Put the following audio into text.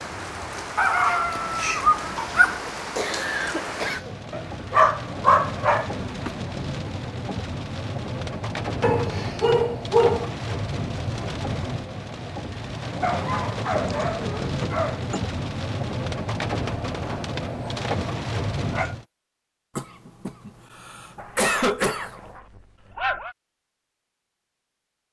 (no speech)